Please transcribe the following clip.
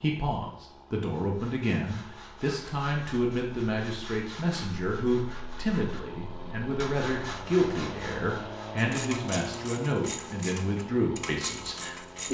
He paused. The door opened again, this time to admit the magistrate's messenger, who timidly, and with a rather guilty air, handed his master a note and then withdrew.